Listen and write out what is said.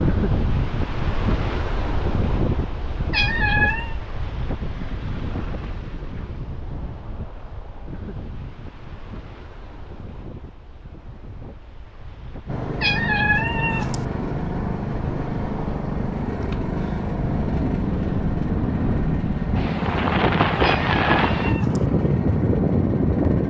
(no speech)